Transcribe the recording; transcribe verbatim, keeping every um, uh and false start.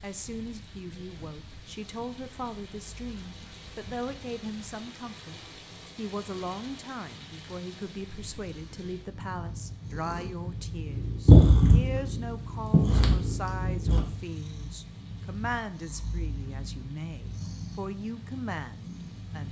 As soon as Beauty awoke, she told her father this dream, but though it gave him some comfort, he was a long time before he could be persuaded to leave the palace. "Dry your tears. Here's no cause for sighs or fears. Command as freely as you may, for you command, and